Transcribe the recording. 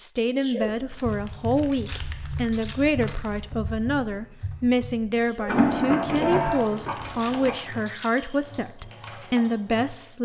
stayed in bed for a whole week and the greater part of another, missing thereby 2 candy pulls on which her heart was set, and the best